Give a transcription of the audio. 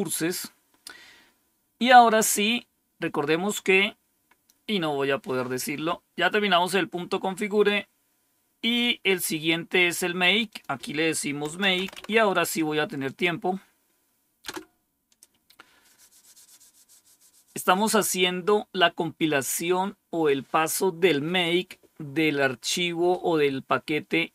curses. Y ahora sí, recordemos que, y no voy a poder decirlo, ya terminamos el punto configure y el siguiente es el make. Aquí le decimos make y ahora sí voy a tener tiempo. Estamos haciendo la compilación o el paso del make del archivo o del paquete